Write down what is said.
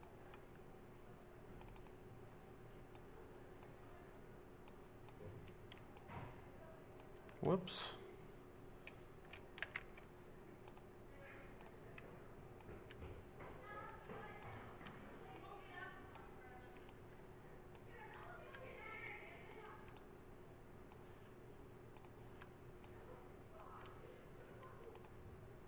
Whoops.